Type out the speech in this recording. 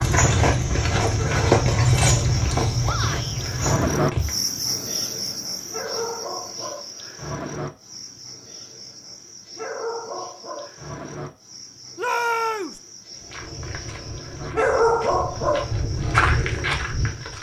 (no speech)